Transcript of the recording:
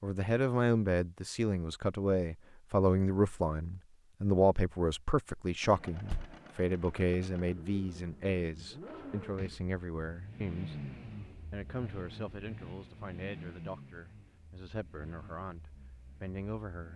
Over the head of my own bed, the ceiling was cut away, following the roofline, and the wallpaper was perfectly shocking. Faded bouquets that made V's and A's, interlacing everywhere, seems. And had come to herself at intervals to find Ed or the doctor, Mrs. Hepburn or her aunt, bending over her.